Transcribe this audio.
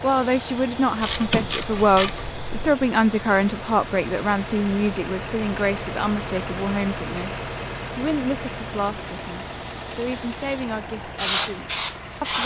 Well, though she would not have confessed it for worlds, the throbbing undercurrent of heartbreak that ran through the music was filling Grace with unmistakable homesickness. "You wouldn't miss us this last Christmas, though we've been saving our gifts ever since.